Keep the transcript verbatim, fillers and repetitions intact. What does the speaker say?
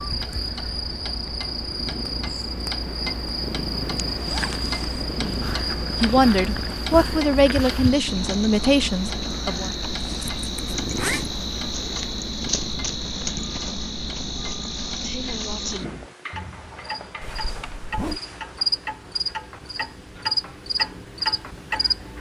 He wondered what were the regular conditions and limitations of one.